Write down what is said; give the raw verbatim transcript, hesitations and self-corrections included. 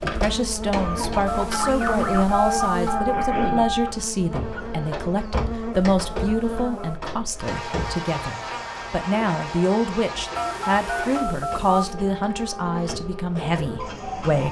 Precious stones sparkled so brightly on all sides that it was a pleasure to see them, and they collected the most beautiful and costly together. But now the old witch had through her caused the hunter's eyes to become heavy. Way